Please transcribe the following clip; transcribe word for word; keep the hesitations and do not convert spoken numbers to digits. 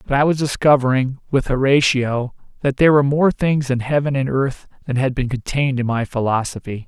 But I was discovering, with Horatio, that there were more things in heaven and earth than had been contained in my philosophy.